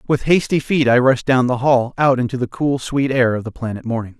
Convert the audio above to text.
With hasty feet I rushed down the hall, out into the cool, sweet air of the planet morning.